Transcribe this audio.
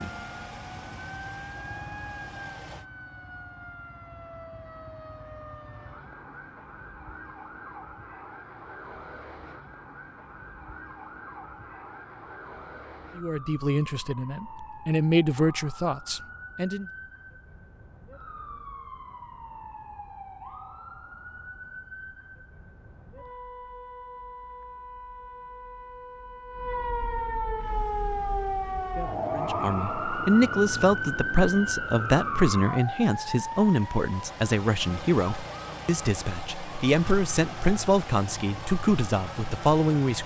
You are deeply interested in it, and it may divert your thoughts. And French army, and Nicholas felt that the presence of that prisoner enhanced his own importance as a Russian hero. His dispatch, the Emperor sent Prince Volkonsky to Kutuzov with the following rescript.